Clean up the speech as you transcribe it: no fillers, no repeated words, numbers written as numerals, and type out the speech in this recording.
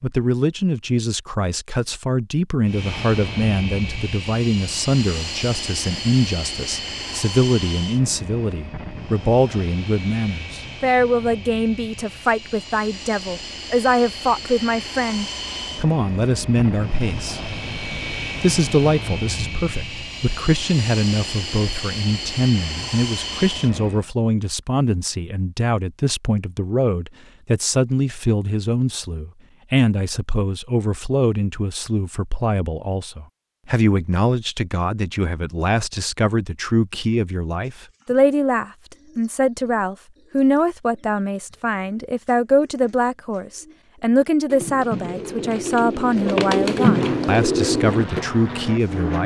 But the religion of Jesus Christ cuts far deeper into the heart of man than to the dividing asunder of justice and injustice, civility and incivility, ribaldry and good manners. Fair will the game be to fight with thy devil, as I have fought with my friend. Come on, let us mend our pace. This is delightful, this is perfect. But Christian had enough of both for any 10 men, and it was Christian's overflowing despondency and doubt at this point of the road that suddenly filled his own slough, and, I suppose, overflowed into a slough for Pliable also. Have you acknowledged to God that you have at last discovered the true key of your life? The lady laughed, and said to Ralph, Who knoweth what thou mayst find, if thou go to the Black Horse, and look into the saddlebags which I saw upon him a while agone? Last discovered the true key of your life?